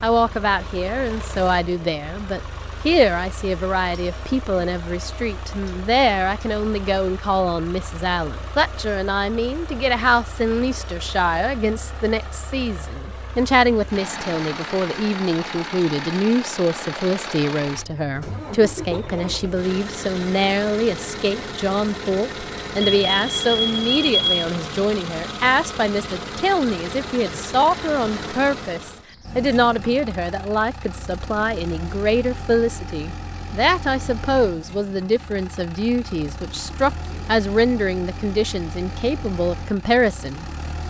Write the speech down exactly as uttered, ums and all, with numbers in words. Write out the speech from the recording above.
I walk about here, and so I do there, but here I see a variety of people in every street, and there I can only go and call on Missus Allen. Fletcher and I mean to get a house in Leicestershire against the next season." In chatting with Miss Tilney before the evening concluded, a new source of felicity arose to her. To escape, and as she believed so narrowly escape, John Thorpe, and to be asked so immediately on his joining her, asked by Mister Tilney as if he had sought her on purpose. It did not appear to her that life could supply any greater felicity. That, I suppose, was the difference of duties which struck you as rendering the conditions incapable of comparison.